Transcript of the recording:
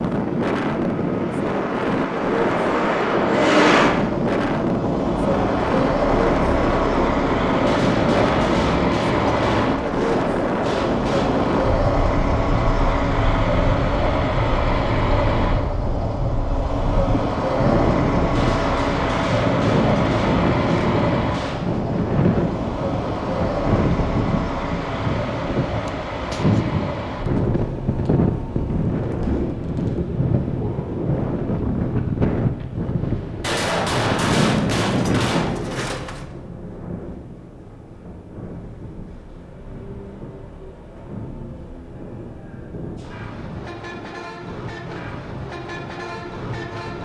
(no speech)